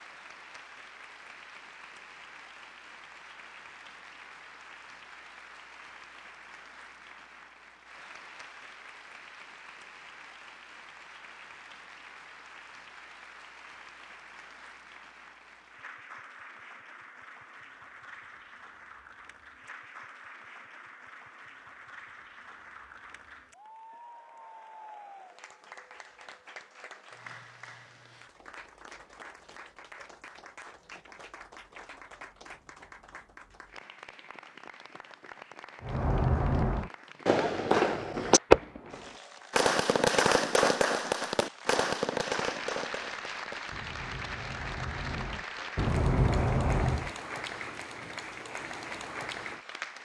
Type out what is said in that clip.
(no speech)